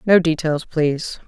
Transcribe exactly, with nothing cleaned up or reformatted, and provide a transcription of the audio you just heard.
No details, please.